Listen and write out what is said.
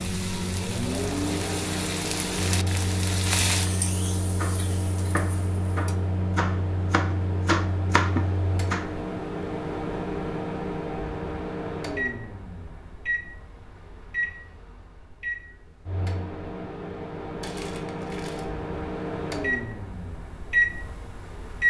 (no speech)